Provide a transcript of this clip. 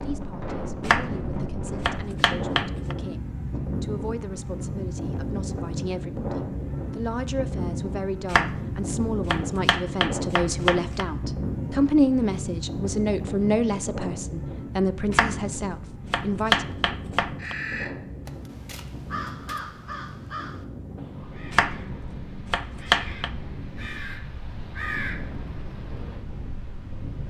These parties merely with the consent and encouragement of the king, to avoid the responsibility of not inviting everybody. The larger affairs were very dull, and smaller ones might give offence to those who were left out. Accompanying the message was a note from no less a person than the princess herself, inviting